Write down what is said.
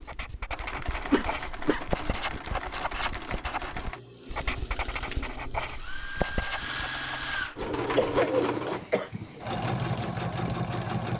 (no speech)